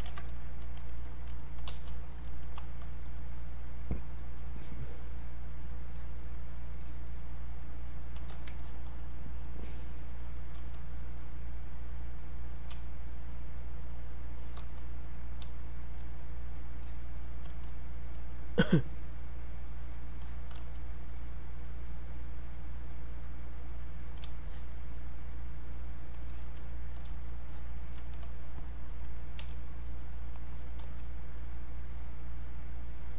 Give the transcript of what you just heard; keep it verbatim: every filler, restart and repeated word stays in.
(no speech)